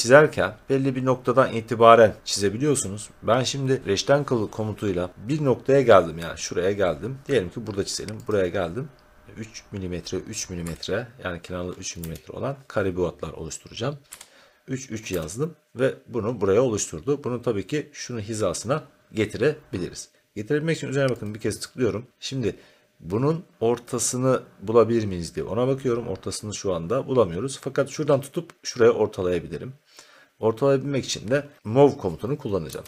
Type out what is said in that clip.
çizerken belli bir noktadan itibaren çizebiliyorsunuz. Ben şimdi rectangle komutuyla bir noktaya geldim, yani şuraya geldim. Diyelim ki burada çizelim. Buraya geldim. 3 mm yani kenarlı 3 mm olan kare buatlar oluşturacağım. 3 yazdım ve bunu buraya oluşturdu. Bunu tabii ki şunun hizasına getirebiliriz. Getirebilmek için üzerine bakın bir kez tıklıyorum. Şimdi bunun ortasını bulabilir miyiz diye ona bakıyorum. Ortasını şu anda bulamıyoruz. Fakat şuradan tutup şuraya ortalayabilirim. Ortalayabilmek için de move komutunu kullanacağım.